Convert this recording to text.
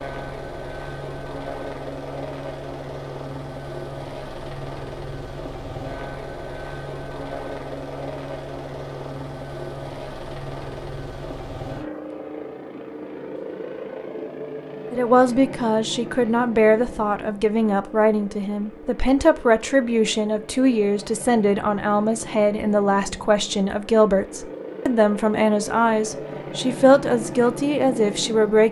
It was because she could not bear the thought of giving up writing to him. The pent-up retribution of 2 years descended on Alma's head in the last question of Gilbert's. Hid them from Anna's eyes. She felt as guilty as if she were breaking